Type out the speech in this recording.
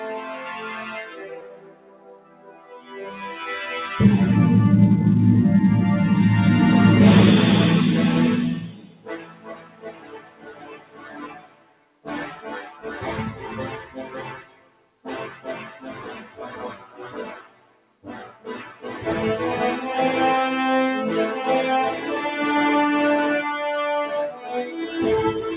(no speech)